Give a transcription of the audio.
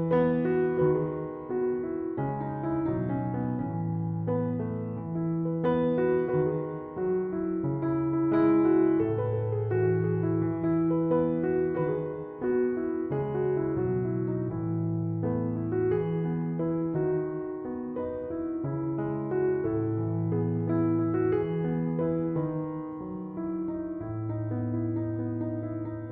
(no speech)